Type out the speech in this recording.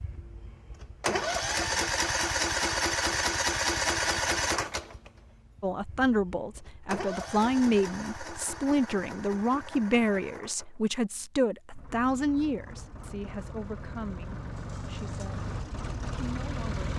A thunderbolt after the Flying Maiden, splintering the rocky barriers which had stood 1,000 years. The sea has overcome me, she said.